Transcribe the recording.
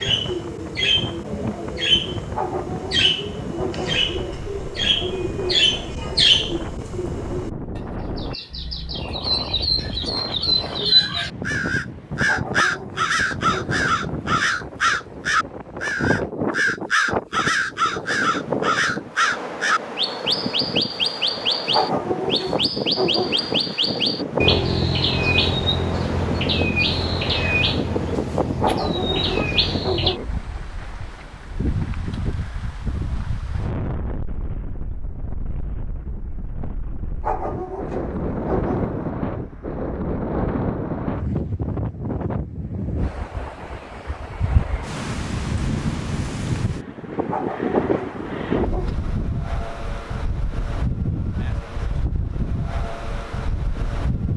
(no speech)